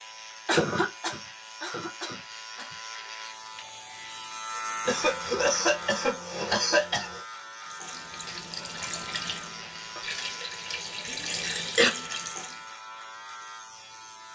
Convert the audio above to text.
(no speech)